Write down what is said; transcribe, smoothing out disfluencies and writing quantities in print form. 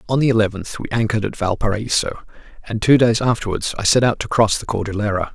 On the 11th, we anchored at Valparaiso, and 2 days afterwards I set out to cross the Cordillera.